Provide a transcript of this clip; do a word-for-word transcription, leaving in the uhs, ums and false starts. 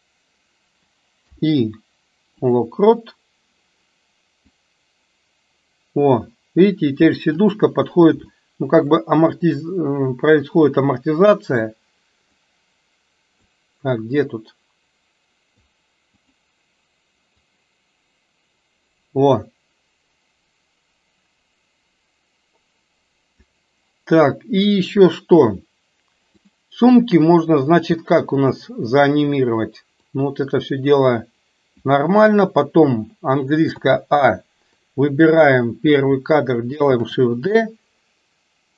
И локрот. О, видите, теперь сидушка подходит, ну как бы амортиз... происходит амортизация. А где тут? О. Так, и еще что? Сумки можно, значит, как у нас заанимировать? Ну вот это все дело нормально. Потом английское А. Выбираем первый кадр, делаем Shift D.